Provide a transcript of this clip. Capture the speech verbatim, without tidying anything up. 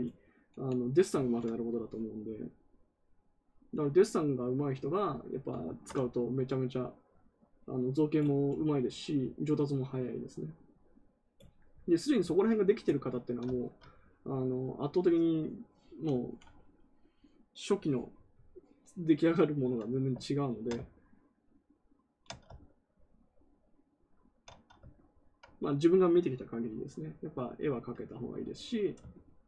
あのデッサンが上手くなることだと思うんで、だからデッサンが上手い人がやっぱ使うとめちゃめちゃあの造形も上手いですし、上達も早いですね。で、すでにそこら辺ができてる方っていうのはもう、あの圧倒的にもう初期の出来上がるものが全然違うので、まあ自分が見てきた限りですね、やっぱ絵は描けた方がいいですし、